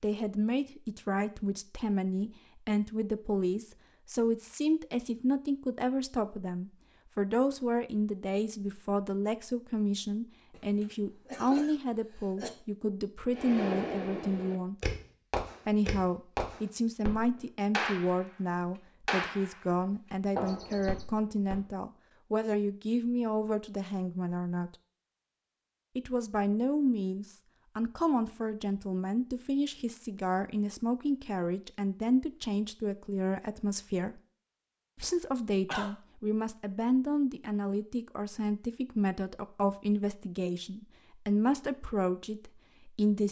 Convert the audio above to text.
They had made it right with Tammany and with the police, so it seemed as if nothing could ever stop them, for those were in the days before the Lexow Commission, and if you only had a pull, you could do pretty nearly everything you want. Anyhow, it seems a mighty empty world now that he's gone, and I don't care a continental whether you give me over to the hangman or not." It was by no means uncommon for a gentleman to finish his cigar in a smoking carriage and then to change to a clearer atmosphere. In absence of data, we must abandon the analytic or scientific method of investigation, and must approach it in the